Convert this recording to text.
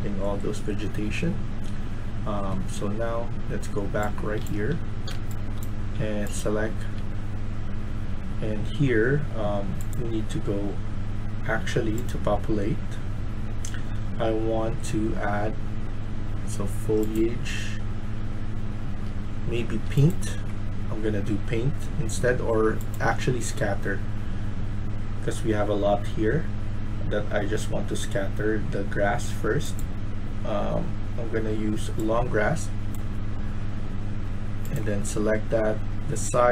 in all those vegetation. So now let's go back right here and select, and here we need to go actually to populate. I want to add some foliage, maybe paint. I'm gonna do paint instead, or actually scatter, because we have a lot here that I just want to scatter the grass first. I'm gonna use long grass and then select that, the size